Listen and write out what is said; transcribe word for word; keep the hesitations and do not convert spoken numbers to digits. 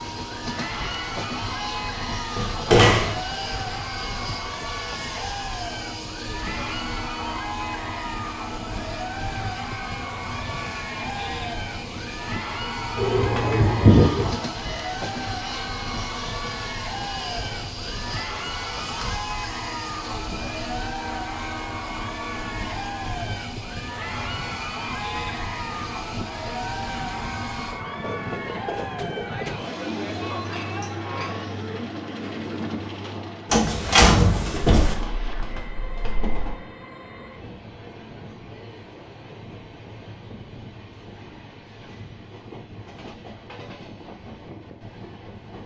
(no speech)